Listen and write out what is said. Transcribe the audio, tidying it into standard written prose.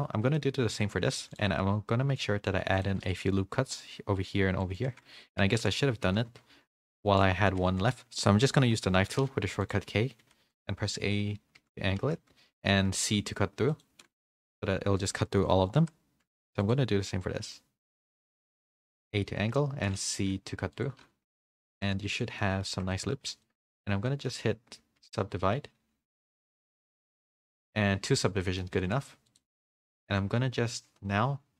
I'm going to do the same for this, and I'm going to make sure that I add in a few loop cuts over here and over here. And I guess I should have done it while I had one left. So I'm just going to use the knife tool with the shortcut K and press A to angle it and C to cut through, so that it'll just cut through all of them. So I'm going to do the same for this. A to angle and C to cut through. And you should have some nice loops. And I'm going to just hit subdivide. And 2 subdivisions, good enough. And I'm going to just now